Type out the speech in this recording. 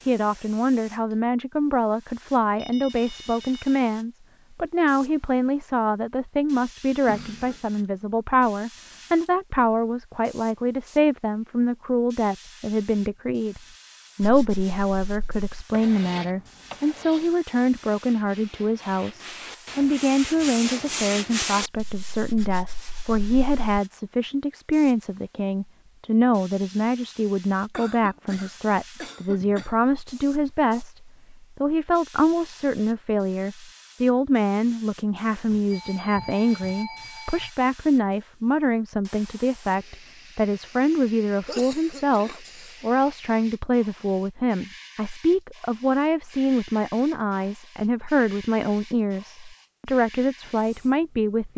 He had often wondered how the Magic Umbrella could fly and obey spoken commands, but now he plainly saw that the thing must be directed by some invisible power, and that power was quite likely to save them from the cruel death that had been decreed. Nobody, however, could explain the matter, and so he returned broken-hearted to his house, and began to arrange his affairs in prospect of certain death, for he had had sufficient experience of the king to know that his Majesty would not go back from his threat. The vizier promised to do his best, though he felt almost certain of failure. The old man, looking half amused and half angry, pushed back the knife, muttering something to the effect that his friend was either a fool himself, or else trying to play the fool with him. "I speak of what I have seen with my own eyes and have heard with my own ears. Directed its flight might be with